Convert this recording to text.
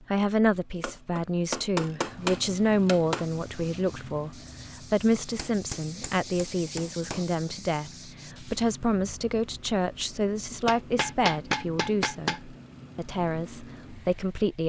I have another piece of bad news too, which is no more than what we had looked for. That Mr. Simpson at the Assizes was condemned to death, but has promised to go to church so that his life is spared if he will do so. The terrors, they completely